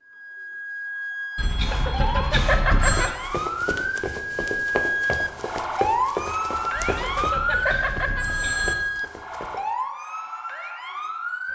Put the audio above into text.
(no speech)